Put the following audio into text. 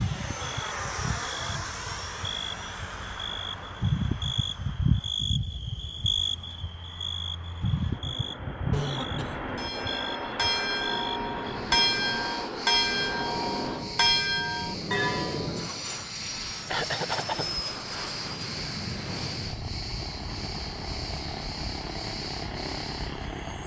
(no speech)